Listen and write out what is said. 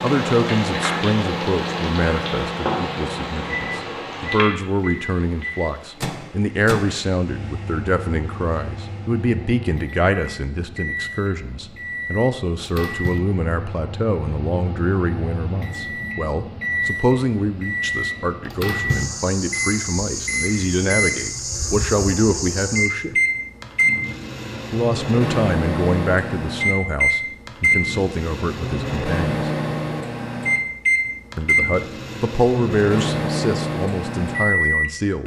Other tokens of spring's approach were manifest of equal significance. The birds were returning in flocks, and the air resounded with their deafening cries. It would be a beacon to guide us in distant excursions, and also serve to illumine our plateau in the long, dreary winter months. Well, supposing we reach this Arctic Ocean and find it free from ice and easy to navigate, what shall we do if we have no ship? He lost no time in going back to the snow house and consulting over it with his companions. Into the hut, the polar bears subsist almost entirely on seals.